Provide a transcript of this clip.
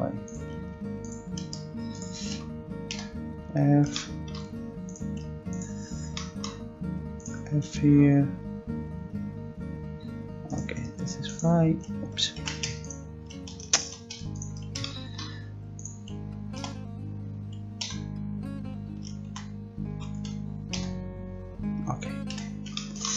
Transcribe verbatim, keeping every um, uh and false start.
F, F here. Okay, this is right. Oops.